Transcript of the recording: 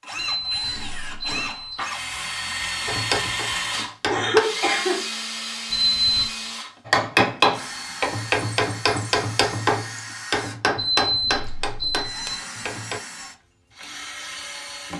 (no speech)